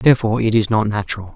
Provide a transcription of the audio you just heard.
Therefore, it is not natural.